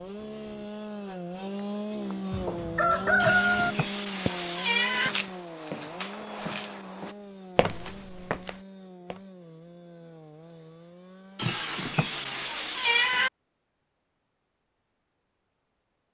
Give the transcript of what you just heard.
(no speech)